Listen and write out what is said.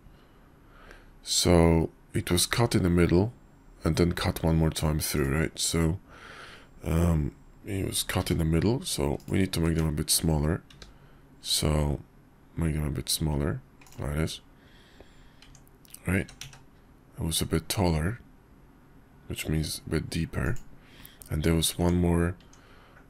So it was cut in the middle and then cut one more time through, right? So it was cut in the middle, so we need to make them a bit smaller. So make them a bit smaller, like this, right? It was a bit taller, which means a bit deeper. And there was one more